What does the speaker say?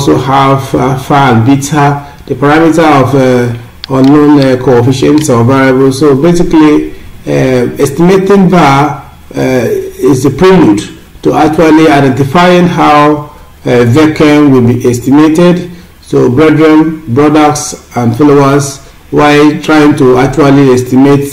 also have far and beta, the parameter of unknown coefficients or variables. So basically, estimating VAR is the prelude to actually identifying how VECM will be estimated. So brethren, brothers and followers, while trying to actually estimate